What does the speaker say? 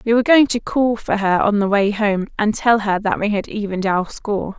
We were going to call for her on the way home and tell her that we had evened our score.